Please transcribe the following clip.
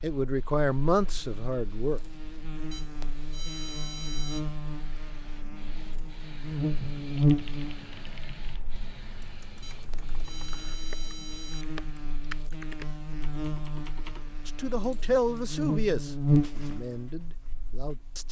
It would require months of hard work. To the Hotel Vesuvius, he commanded, without